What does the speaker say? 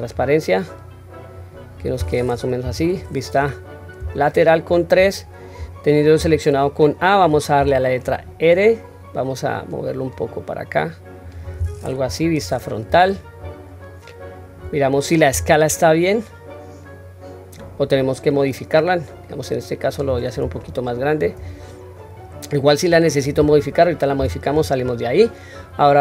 Transparencia que nos quede más o menos así, vista lateral con 3, teniendo seleccionado con A, vamos a darle a la letra R, vamos a moverlo un poco para acá, algo así, vista frontal, miramos si la escala está bien o tenemos que modificarla, digamos en este caso lo voy a hacer un poquito más grande, igual si la necesito modificar, ahorita la modificamos, salimos de ahí. Ahora